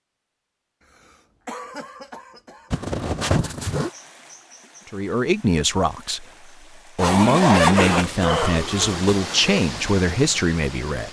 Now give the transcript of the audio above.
Or igneous rocks, or among them may be found patches of little change where their history may be read.